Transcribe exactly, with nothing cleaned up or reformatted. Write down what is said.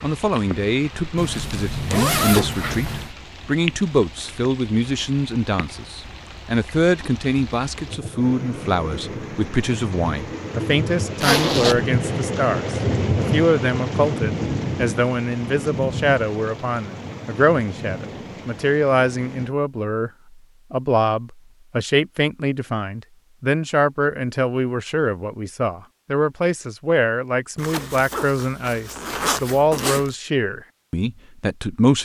On the following day, Tutmosis visited him in this retreat, bringing two boats filled with musicians and dancers, and a third containing baskets of food and flowers with pitchers of wine. The faintest tiny blur against the stars, a few of them occulted, as though an invisible shadow were upon them, a growing shadow, materializing into a blur, a blob, a shape faintly defined, then sharper until we were sure of what we saw. There were places where, like smooth black frozen ice, the walls rose sheer. Me, that Tutmosis